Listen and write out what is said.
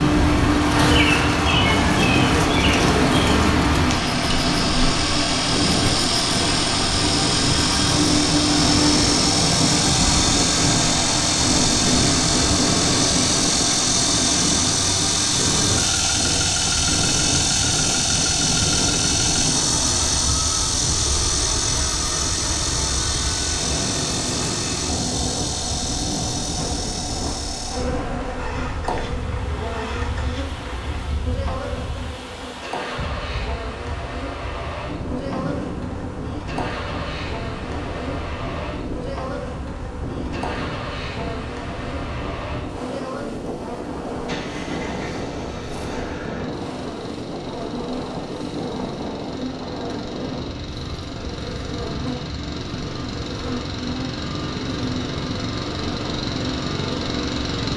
(no speech)